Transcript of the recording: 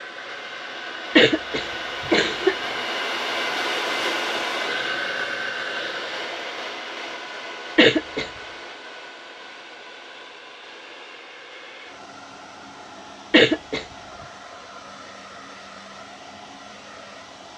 (no speech)